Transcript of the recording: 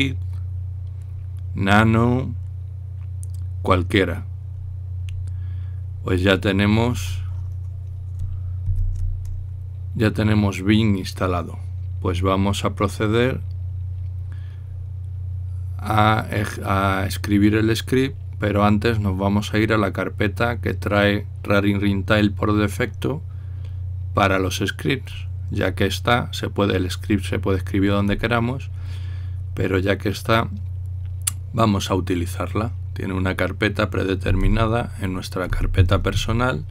nano, cualquiera. Pues ya tenemos Bing instalado. Pues vamos a proceder a escribir el script, pero antes nos vamos a ir a la carpeta que trae RaringRainTile por defecto para los scripts. Ya que está, el script se puede escribir donde queramos, pero ya que está, vamos a utilizarla. Tiene una carpeta predeterminada en nuestra carpeta personal